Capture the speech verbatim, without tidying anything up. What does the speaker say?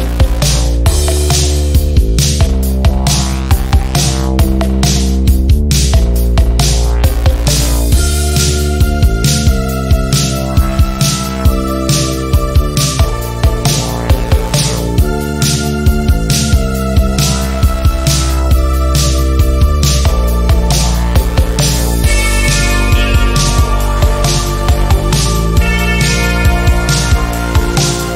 (no speech)